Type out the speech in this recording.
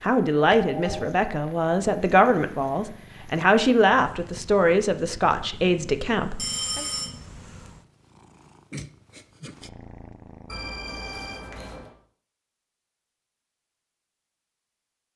How delighted Miss Rebecca was at the government balls, and how she laughed with the stories of the Scotch aides-de-camp.